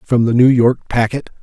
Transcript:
from the New York Packet.